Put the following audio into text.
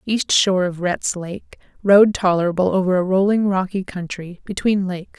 east shore of Rhetz Lake, road tolerable over a rolling rocky country between lakes.